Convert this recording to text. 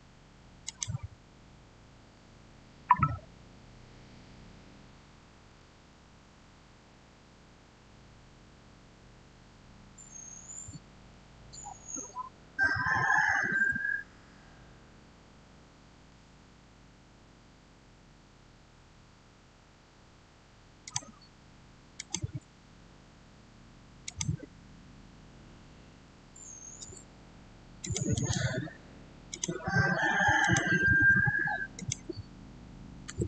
(no speech)